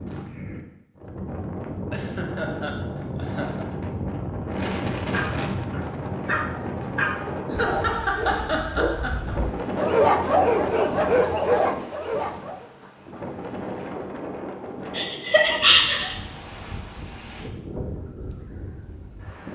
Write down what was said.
(no speech)